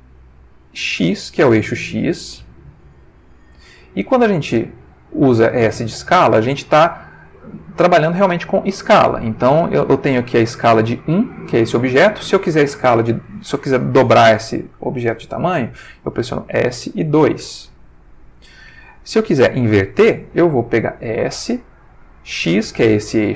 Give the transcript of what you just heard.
x, que é o eixo x. E quando a gente usa S de escala, a gente está trabalhando realmente com escala. Então, eu tenho aqui a escala de 1, que é esse objeto. Se eu quiser dobrar esse objeto de tamanho, eu pressiono S e 2. Se eu quiser inverter, eu vou pegar S, x, que é esse